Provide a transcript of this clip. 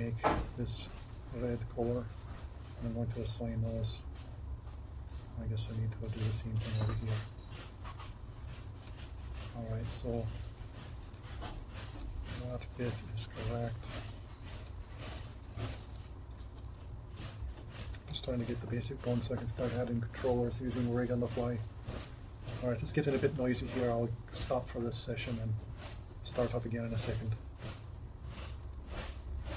make this red color. I'm going to assign those. I guess I need to do the same thing over here. Alright, so that bit is correct. Just trying to get the basic done so I can start adding controllers using Rig on the fly. Alright, it's getting a bit noisy here. I'll stop for this session and start up again in a second.